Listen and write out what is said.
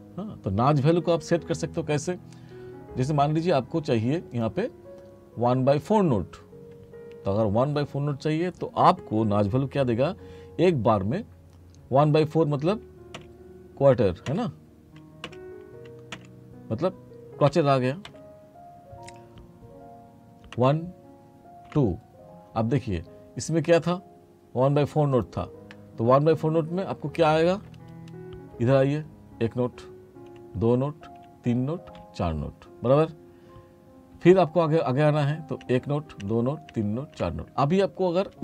हाँ, तो नाज वैल्यू को आप सेट कर सकते हो कैसे, जैसे मान लीजिए आपको चाहिए यहाँ पे 1/4 नोट, तो अगर 1/4 नोट चाहिए तो आपको नाज वैल्यू क्या देगा, एक बार में 1/4 मतलब क्वार्टर है ना, मतलब क्वार्टर आ गया 1 2। अब देखिए इसमें क्या था, 1/4 नोट था, तो 1/4 नोट में आपको क्या आएगा, इधर आइए, 1 नोट, 2 नोट, 3 नोट, 4 नोट, बराबर। फिर आपको आगे आना है, तो 1 नोट, 2 नोट, 3 नोट, 4 नोट। अभी आपको अगर